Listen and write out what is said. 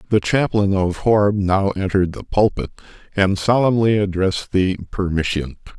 The chaplain of Horb now entered the pulpit and solemnly addressed the permission.